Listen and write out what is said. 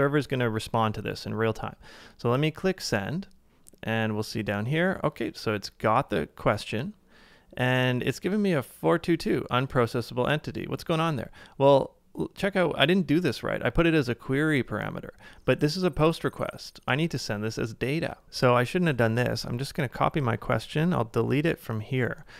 server is going to respond to this in real time. So let me click send, and we'll see down here. Okay, so it's got the question, and it's giving me a 422 unprocessable entity. What's going on there? Well, check out, I didn't do this right. I put it as a query parameter, but this is a post request. I need to send this as data. So I shouldn't have done this. I'm just going to copy my question. I'll delete it from here.